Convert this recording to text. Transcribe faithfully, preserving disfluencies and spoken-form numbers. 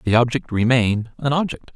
the object remain an object.